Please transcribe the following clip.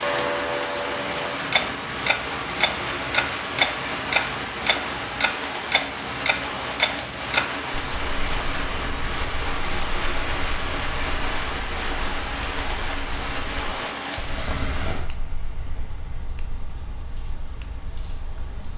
(no speech)